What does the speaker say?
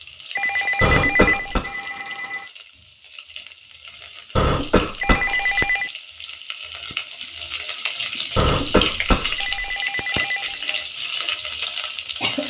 (no speech)